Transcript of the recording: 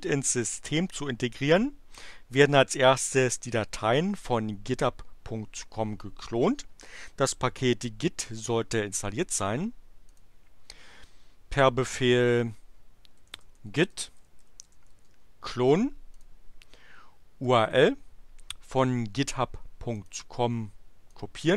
ins System zu integrieren, werden als erstes die Dateien von GitHub.com geklont. Das Paket Git sollte installiert sein. Per Befehl git clone URL von GitHub.com kopieren.